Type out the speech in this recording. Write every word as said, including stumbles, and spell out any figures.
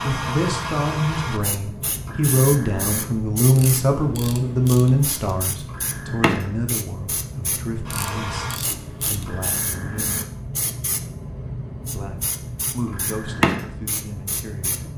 With this thought in his brain, he rode down from the luminous upper world of the moon and stars toward the nether world of drifting mists and black wind. Black moved ghostly through the interior.